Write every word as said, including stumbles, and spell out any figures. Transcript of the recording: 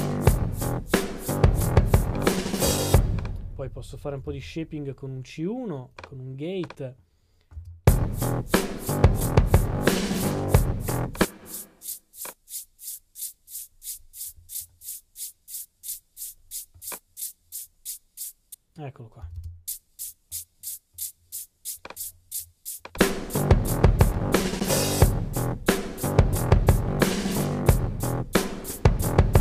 Poi posso fare un po' di shaping con un C uno, con un gate. Eccolo qua.